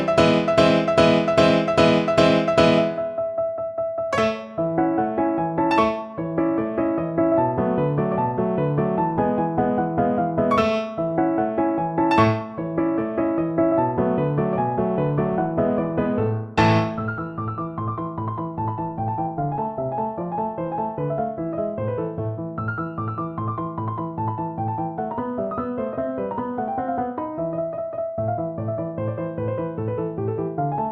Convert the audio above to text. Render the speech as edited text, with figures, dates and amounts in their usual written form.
(no speech)